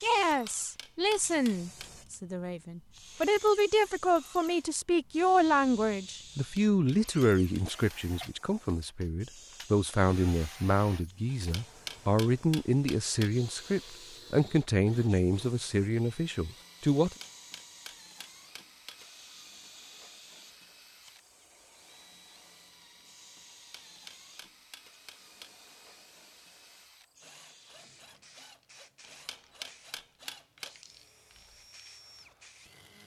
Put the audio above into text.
Yes, listen, said the raven. But it will be difficult for me to speak your language. The few literary inscriptions which come from this period, those found in the mound at Giza, are written in the Assyrian script and contain the names of Assyrian officials. To what?